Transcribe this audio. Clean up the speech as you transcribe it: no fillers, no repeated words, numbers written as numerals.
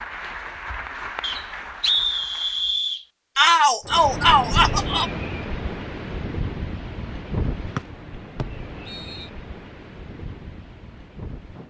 Ow! Ow! Ow! Ow!